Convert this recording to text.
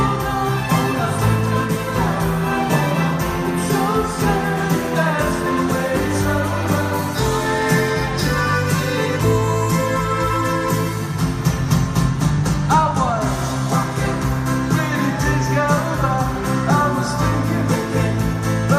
(no speech)